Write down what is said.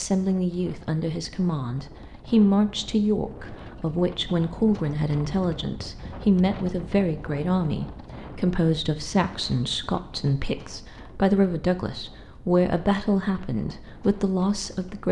Assembling the youth under his command, he marched to York, of which, when Colgrin had intelligence, he met with a very great army, composed of Saxons, Scots, and Picts, by the river Douglas, where a battle happened, with the loss of the great